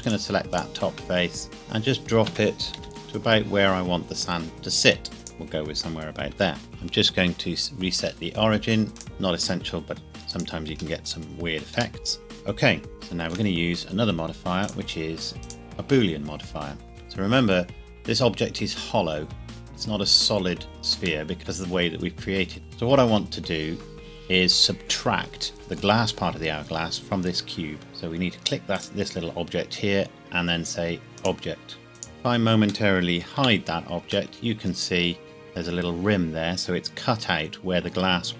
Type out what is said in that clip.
I'm going to select that top face and just drop it to about where I want the sand to sit. We'll go with somewhere about there. I'm just going to reset the origin, not essential, but sometimes you can get some weird effects. Okay, so now we're going to use another modifier, which is a Boolean modifier. So remember, this object is hollow. It's not a solid sphere because of the way that we've created. So what I want to do is subtract the glass part of the hourglass from this cube. So we need to click this little object here and then say object. If I momentarily hide that object, you can see there's a little rim there, so it's cut out where the glass